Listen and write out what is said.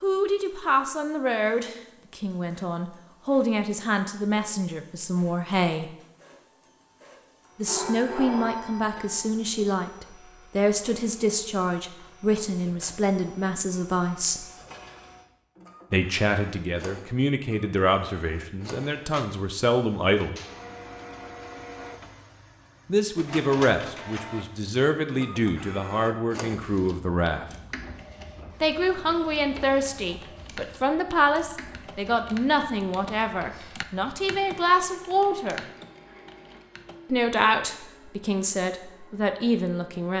"Who did you pass on the road?" the king went on, holding out his hand to the messenger for some more hay. The Snow Queen might come back as soon as she liked. There stood his discharge, written in resplendent masses of ice. They chatted together, communicated their observations, and their tongues were seldom idle. This would give a rest which was deservedly due to the hard-working crew of the raft. They grew hungry and thirsty, but from the palace they got nothing whatever, not even a glass of water. "No doubt," the king said, without even looking round.